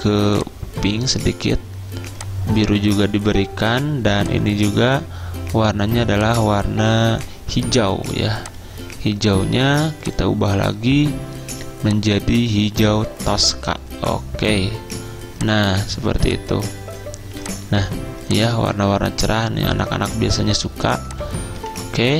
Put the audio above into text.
ke pink sedikit, biru juga diberikan, dan ini juga warnanya adalah warna hijau ya. Hijaunya kita ubah lagi menjadi hijau toska. Oke. Nah, seperti itu. Nah, ya warna-warna cerah nih anak-anak biasanya suka. Oke.